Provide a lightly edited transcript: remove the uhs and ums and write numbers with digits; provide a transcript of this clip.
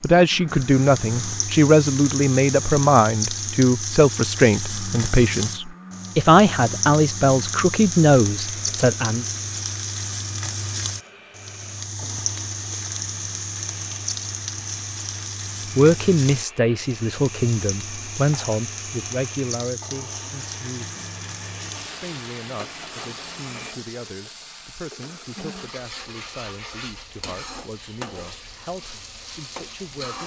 But as she could do nothing, she resolutely made up her mind to self-restraint and patience. "If I had Alice Bell's crooked nose," said Anne. Work in Miss Stacy's little kingdom went on with regularity and smoothness. Strangely enough, as it seemed to the others, the person who took the ghastly silence least to heart was the negro. "Help me in such a weather?"